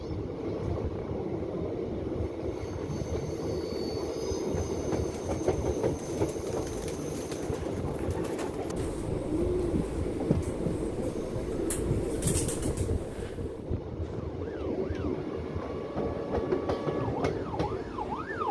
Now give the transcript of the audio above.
(no speech)